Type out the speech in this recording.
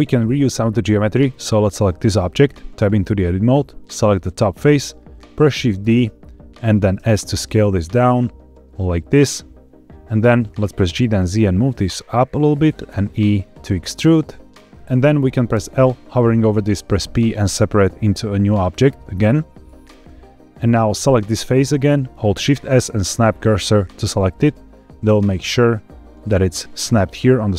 We can reuse some of the geometry, so let's select this object, tab into the edit mode, select the top face, press Shift D, and then S to scale this down, like this. And then let's press G then Z and move this up a little bit, and E to extrude. And then we can press L, hovering over this, press P and separate into a new object again. And now select this face again, hold Shift S and snap cursor to select it. They'll make sure that it's snapped here on the